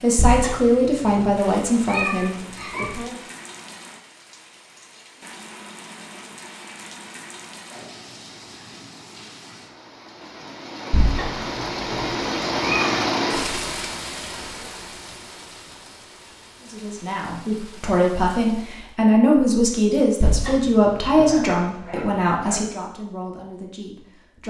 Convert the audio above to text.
His sight's clearly defined by the lights in front of him. It is now, he reported, puffing, and I know whose whiskey it is that's filled you up tight as a drum. It went out as he dropped and rolled under the Jeep.